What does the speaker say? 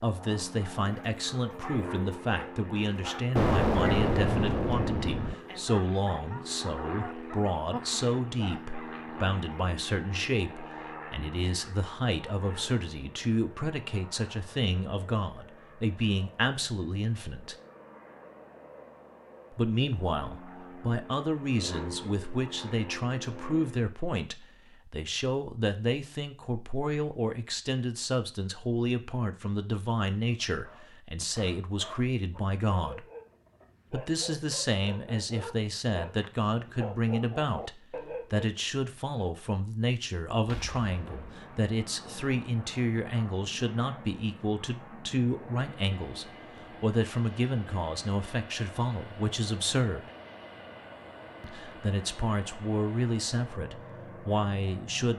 Of this they find excellent proof in the fact that we understand by money a definite quantity, so long, so broad, so deep, bounded by a certain shape, and it is the height of absurdity to predicate such a thing of God, a being absolutely infinite. But meanwhile, by other reasons with which they try to prove their point, they show that they think corporeal or extended substance wholly apart from the divine nature, and say it was created by God. But this is the same as if they said that God could bring it about, that it should follow from the nature of a triangle, that its 3 interior angles should not be equal to 2 right angles, or that from a given cause no effect should follow, which is absurd. That its parts were really separate. Why should